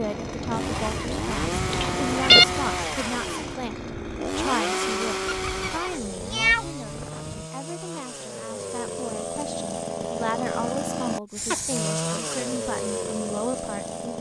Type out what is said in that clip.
At the top of Walter's house, the young Fox could not sit land, try as he would. Finally, Walter noticed that whenever the master asked that boy a question, the latter always fumbled with his fingers on certain buttons in the lower part of the